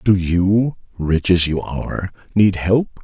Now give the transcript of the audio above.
Do you, rich as you are, need help?